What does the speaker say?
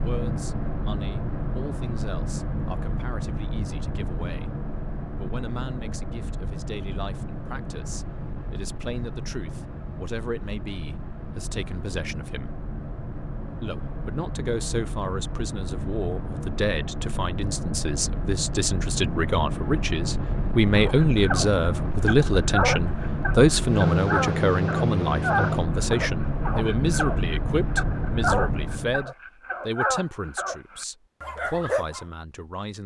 Words, money, all things else are comparatively easy to give away. But when a man makes a gift of his daily life and practice, it is plain that the truth, whatever it may be, has taken possession of him. Look, but not to go so far as prisoners of war or the dead to find instances of this disinterested regard for riches, we may only observe, with a little attention, those phenomena which occur in common life and conversation. They were miserably equipped, miserably fed. They were temperance troops. Qualifies a man to rise in